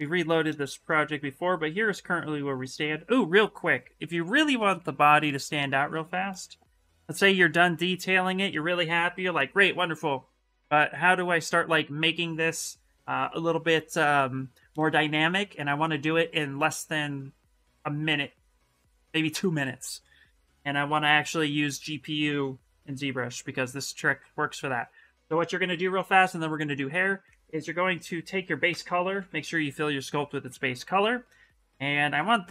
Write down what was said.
We reloaded this project before, but here's currently where we stand. Oh, real quick, if you really want the body to stand out real fast, let's say you're done detailing it, you're really happy, you're like, great, wonderful, but how do I start, like, making this a little bit more dynamic, and I want to do it in less than a minute, maybe 2 minutes, and I want to actually use GPU and ZBrush, because this trick works for that. So what you're going to do real fast, and then we're going to do hair, is you're going to take your base color, make sure you fill your sculpt with its base color, and I want